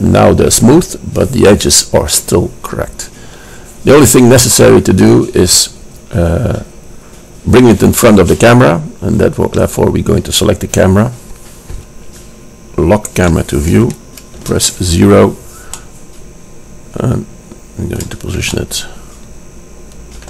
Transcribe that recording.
Now they're smooth, but the edges are still cracked. The only thing necessary to do is bring it in front of the camera, and therefore we're going to select the camera, lock camera to view, press 0, and I'm going to position it